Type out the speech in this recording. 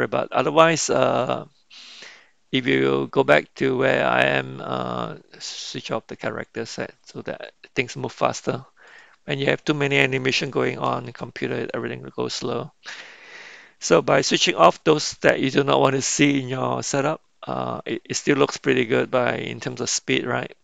But otherwise, if you go back to where I am, switch off the character set so that things move faster. When you have too many animation going on the computer, everything will go slow. So by switching off those that you do not want to see in your setup, it still looks pretty good in terms of speed, right?